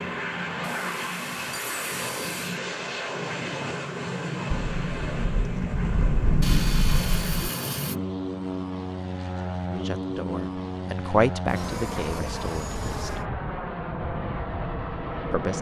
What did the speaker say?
Shut the door, and quite back to the cave I stole at first. Purpose